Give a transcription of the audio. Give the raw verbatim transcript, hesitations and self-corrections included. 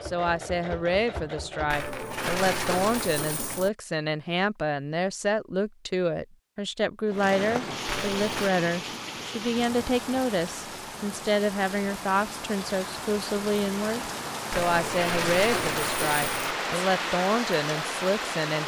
So I say hooray for the strike, and let Thornton and Slickson and Hampa and their set look to it. Her step grew lighter, her lip redder. She began to take notice, instead of having her thoughts turn so exclusively inward. So I say hooray for the strike, and let Thornton and Slickson and